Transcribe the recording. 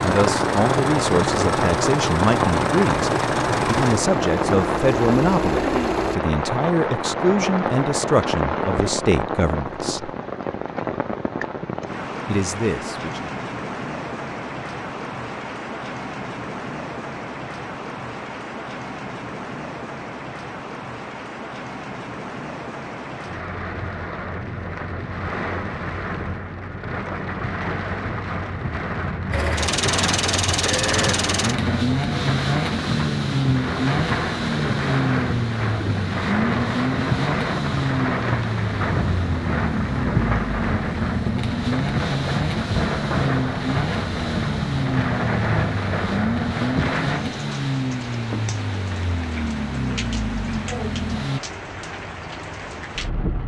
Thus, all the resources of taxation might be freed, become the subjects of federal monopoly, to the entire exclusion and destruction of the state governments. It is this which